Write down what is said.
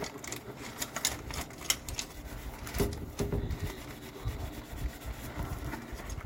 (no speech)